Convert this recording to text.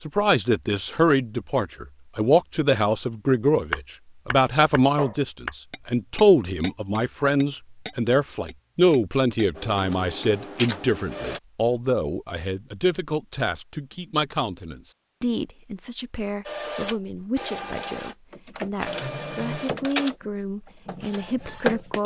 Surprised at this hurried departure, I walked to the house of Grigorovitch, about half a mile distance, and told him of my friends and their flight. "No, plenty of time," I said indifferently, although I had a difficult task to keep my countenance. Indeed, in such a pair of women witches by Jove, and that classically grim and hypocritical